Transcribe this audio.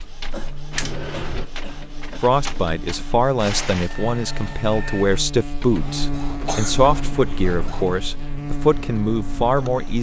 Frostbite is far less than if one is compelled to wear stiff boots. In soft footgear, of course, the foot can move far more easily